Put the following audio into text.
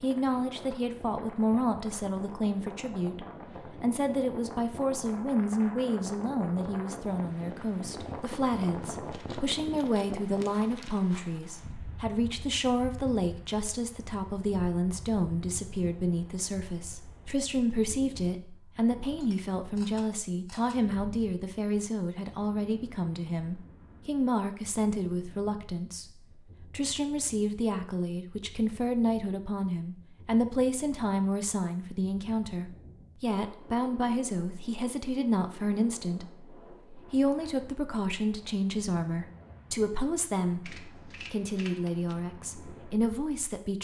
He acknowledged that he had fought with Morant to settle the claim for tribute, and said that it was by force of winds and waves alone that he was thrown on their coast. The Flatheads, pushing their way through the line of palm trees, had reached the shore of the lake just as the top of the island's dome disappeared beneath the surface. Tristram perceived it, and the pain he felt from jealousy taught him how dear the fair Isoude had already become to him. King Mark assented with reluctance. Tristram received the accolade which conferred knighthood upon him, and the place and time were assigned for the encounter. Yet, bound by his oath, he hesitated not for an instant. He only took the precaution to change his armor. "To oppose them," continued Lady Aurex, in a voice that betrayed